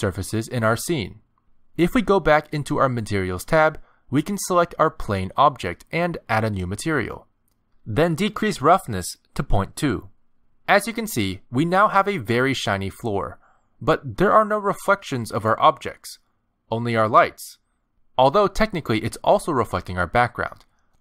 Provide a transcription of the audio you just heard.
surfaces in our scene. If we go back into our Materials tab, we can select our plane object and add a new material. Then decrease roughness to 0.2. As you can see, we now have a very shiny floor, but there are no reflections of our objects, only our lights. Although technically it's also reflecting our background.